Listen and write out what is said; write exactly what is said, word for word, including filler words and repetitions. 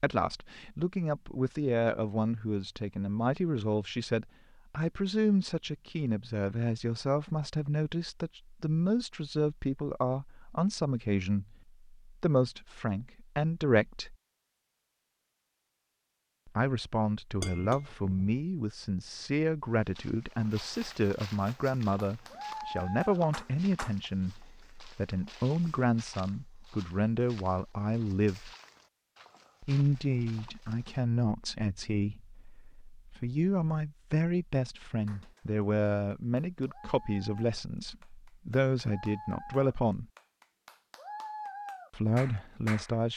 At last, looking up with the air of one who has taken a mighty resolve, she said, "I presume such a keen observer as yourself must have noticed that the most reserved people are, on some occasion, the most frank and direct." I respond to her love for me with sincere gratitude, and the sister of my grandmother shall never want any attention that an own grandson could render while I live. "Indeed, I cannot," adds he, "for you are my very best friend." There were many good copies of lessons. Those I did not dwell upon. Flood, lest I